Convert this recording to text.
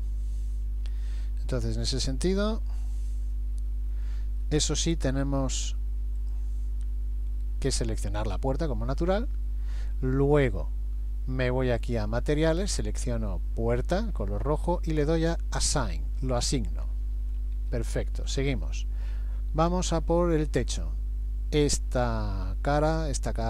Entonces, en ese sentido, eso sí, tenemos que seleccionar la puerta como natural. Luego me voy aquí a materiales, selecciono puerta, color rojo, y le doy a Assign, lo asigno. Perfecto, seguimos. Vamos a por el techo. Esta cara